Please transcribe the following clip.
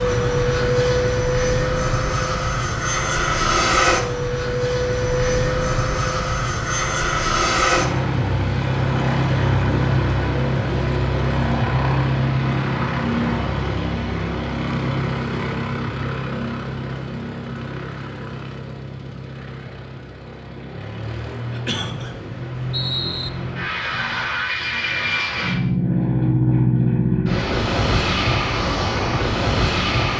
(no speech)